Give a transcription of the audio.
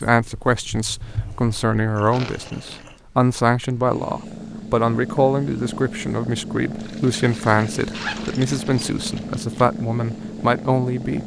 to answer questions concerning her own business, unsanctioned by law, but on recalling the description of Miss Greeb, Lucien fancied that Mrs. Bensusan, as a fat woman, might only be